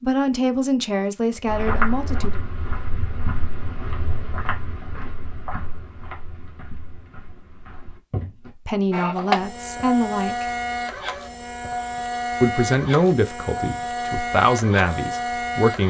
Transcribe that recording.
but on tables and chairs lay scattered a multitude penny novelettes and the like. Would present no difficulty to 1,000 navvies working